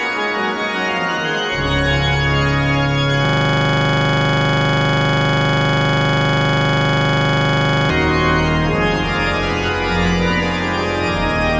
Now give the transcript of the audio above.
(no speech)